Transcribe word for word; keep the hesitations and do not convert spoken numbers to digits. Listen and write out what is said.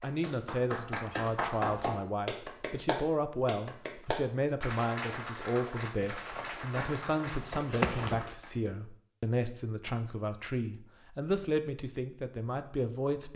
I need not say that it was a hard trial for my wife, but she bore up well, for she had made up her mind that it was all for the best, and that her son would some day come back to see her. The nest's in the trunk of our tree, and this led me to think that there might be a void